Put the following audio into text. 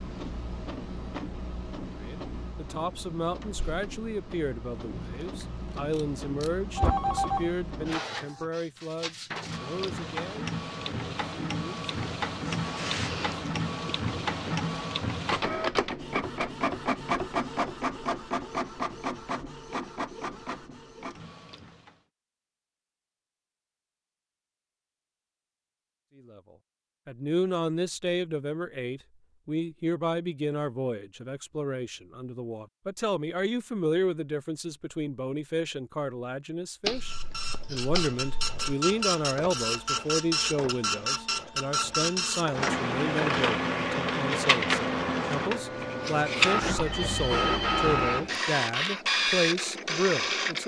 The tops of mountains gradually appeared above the waves. Islands emerged, disappeared beneath temporary floods, rose again. Sea level. At noon on this day of November 8, we hereby begin our voyage of exploration under the water. But tell me, are you familiar with the differences between bony fish and cartilaginous fish? In wonderment, we leaned on our elbows before these show windows, and our stunned silence remained unbroken until Tom said so. Couples, flatfish such as sole, turtle, dab, plaice, brill, etc.